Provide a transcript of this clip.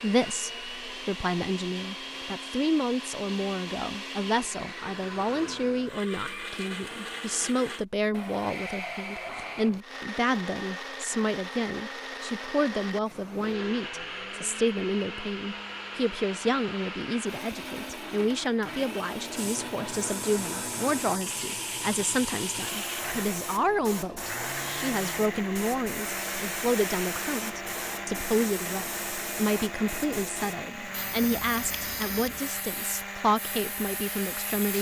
"This," replied the engineer, "that 3 months or more ago, a vessel, either voluntary or not, came here." He smote the bare wall with her hand, and bade them smite again. She poured them wealth of wine and meat, to stay them in their pain. "He appears young and will be easy to educate, and we shall not be obliged to use force to subdue him, nor draw his teeth, as is sometimes done. It is our own boat. She has broken her moorings and floated down the current. Supposed wreck might be completely settled." And he asked at what distance Claw Cape might be from the extremity